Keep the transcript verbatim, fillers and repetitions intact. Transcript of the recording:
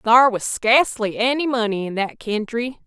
There was scarcely any money in that country.